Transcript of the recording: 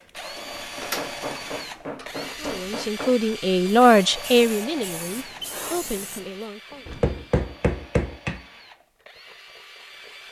Including a large area living room, open from a long corridor.